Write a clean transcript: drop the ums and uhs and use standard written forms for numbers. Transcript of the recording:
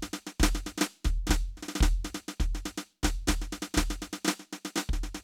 (no speech)